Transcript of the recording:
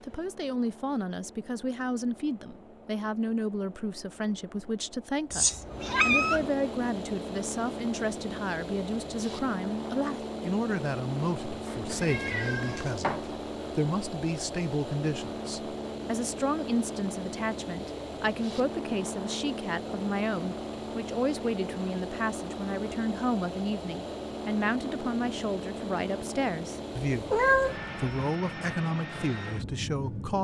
Suppose they only fawn on us because we house and feed them. They have no nobler proofs of friendship with which to thank us. And if their very gratitude for this self-interested hire be adduced as a crime, alas. In order that a motive for saving may be present, there must be stable conditions. As a strong instance of attachment, I can quote the case of a she-cat of my own, which always waited for me in the passage when I returned home of an evening, and mounted upon my shoulder to ride upstairs. View. The role of economic theory is to show cause